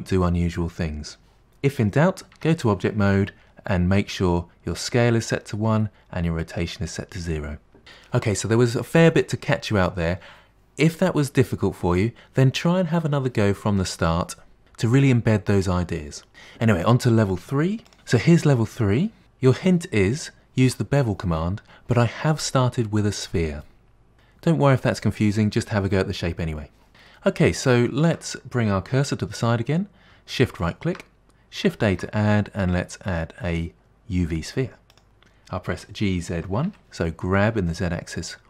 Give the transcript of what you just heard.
do unusual things. If in doubt, go to object mode and make sure your scale is set to 1 and your rotation is set to 0. Okay, so there was a fair bit to catch you out there. If that was difficult for you, then try and have another go from the start to really embed those ideas. Anyway, on to level 3. So here's level 3. Your hint is use the bevel command, but I have started with a sphere. Don't worry if that's confusing, just have a go at the shape anyway. Okay, so let's bring our cursor to the side again, shift right click, shift A to add, and let's add a UV sphere. I'll press GZ1, so grab in the Z axis